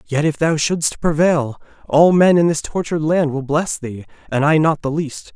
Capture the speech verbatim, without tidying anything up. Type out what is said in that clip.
Yet if thou shouldst prevail, all men in this tortured land will bless thee, and I not the least.